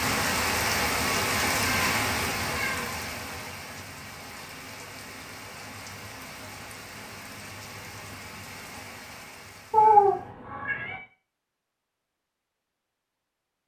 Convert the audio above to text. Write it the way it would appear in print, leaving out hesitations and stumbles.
(no speech)